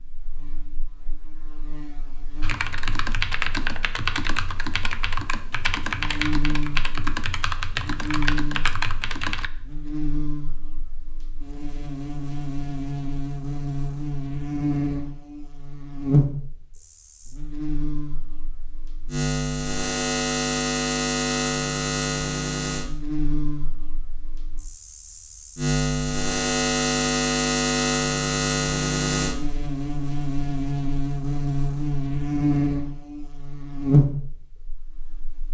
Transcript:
(no speech)